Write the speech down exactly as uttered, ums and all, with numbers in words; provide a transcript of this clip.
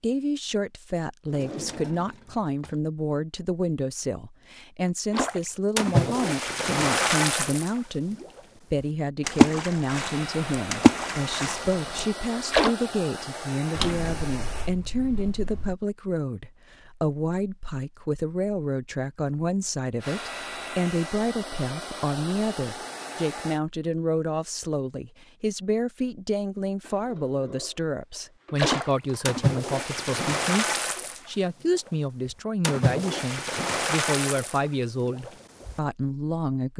Davy's short, fat legs could not climb from the board to the windowsill, and since this little Mohammed could not come to the mountain, Betty had to carry the mountain to him. As she spoke, she passed through the gate at the end of the avenue and turned into the public road, a wide pike with a railroad track on one side of it and a bridle path on the other. Jake mounted and rode off slowly, his bare feet dangling far below the stirrups. When she caught you searching my pockets for sweetmeats, she accused me of destroying your digestion before you were five years old. Forgotten long ago.